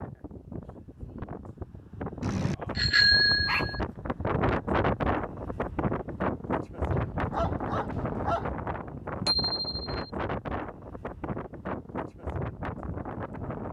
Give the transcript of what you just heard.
(no speech)